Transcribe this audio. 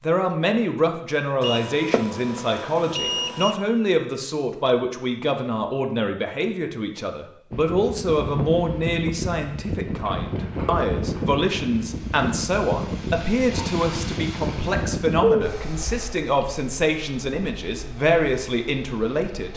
There are many rough generalizations in psychology, not only of the sort by which we govern our ordinary behavior to each other, but also of a more nearly scientific kind. Desires, volitions, and so on, appeared to us to be complex phenomena consisting of sensations and images variously interrelated.